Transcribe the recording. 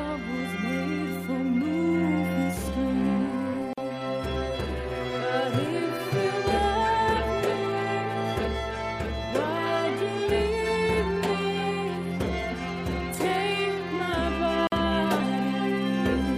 (no speech)